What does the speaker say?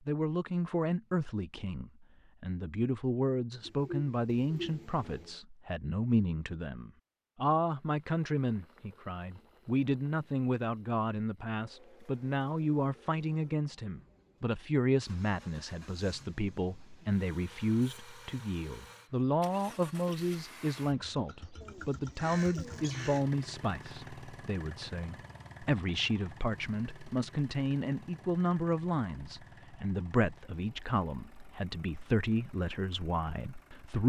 They were looking for an earthly king, and the beautiful words spoken by the ancient prophets had no meaning to them. "Ah, my countrymen," he cried, "we did nothing without God in the past, but now you are fighting against him." But a furious madness had possessed the people, and they refused to yield. The law of Moses is like salt, but the Talmud is balmy spice, they would say. Every sheet of parchment must contain an equal number of lines, and the breadth of each column had to be 30 letters wide.